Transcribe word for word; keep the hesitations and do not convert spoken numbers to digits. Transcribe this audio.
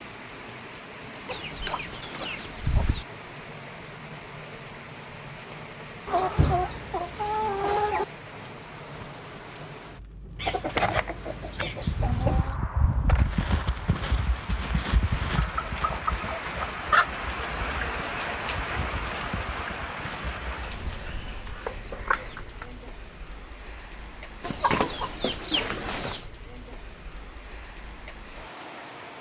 (no speech)